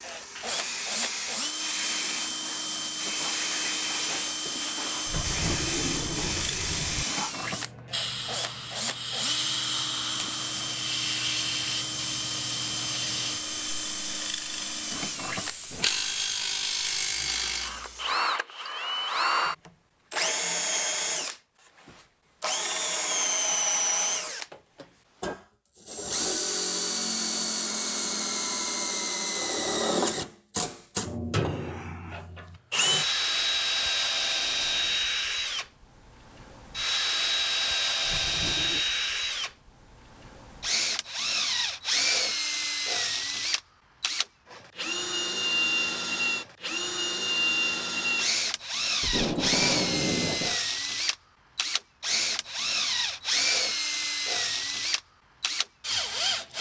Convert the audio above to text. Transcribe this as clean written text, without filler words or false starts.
(no speech)